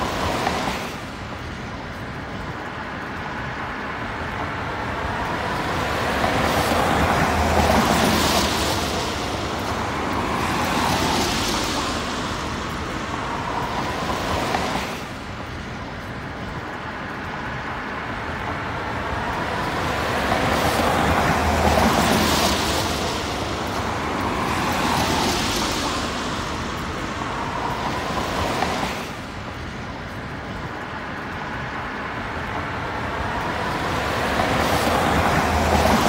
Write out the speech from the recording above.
(no speech)